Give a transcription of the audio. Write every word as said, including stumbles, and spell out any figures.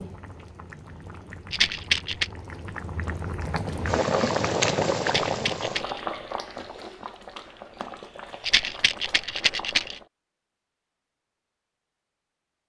(no speech)